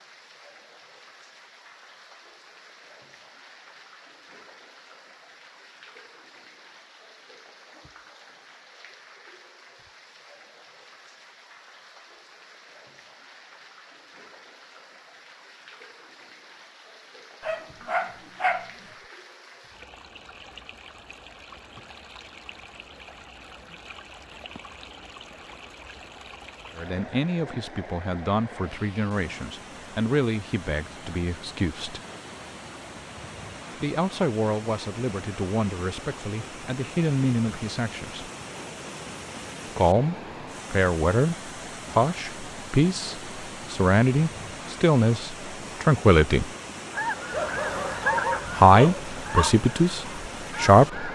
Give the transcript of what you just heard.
Than any of his people had done for 3 generations, and really he begged to be excused. The outside world was at liberty to wonder respectfully at the hidden meaning of his actions. Calm, fair weather, hush, peace, serenity, stillness, tranquility. High, precipitous, sharp,